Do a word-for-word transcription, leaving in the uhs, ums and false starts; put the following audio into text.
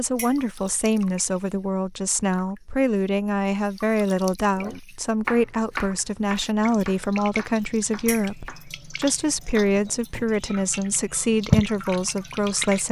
There's a wonderful sameness over the world just now, preluding, I have very little doubt, some great outburst of nationality from all the countries of Europe, just as periods of Puritanism succeed intervals of gross licentiousness.